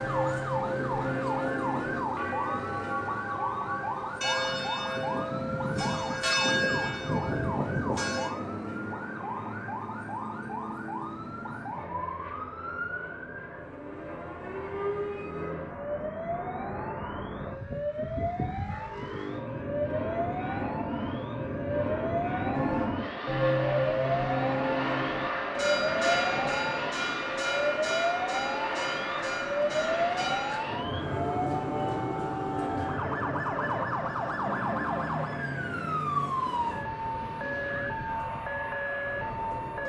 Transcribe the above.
(no speech)